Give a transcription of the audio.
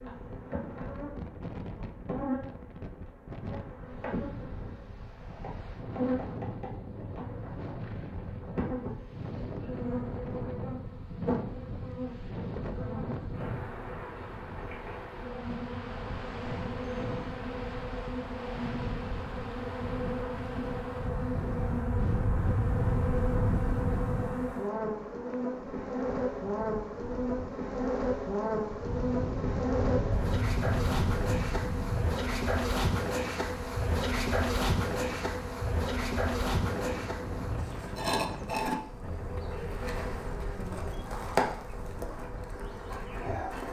(no speech)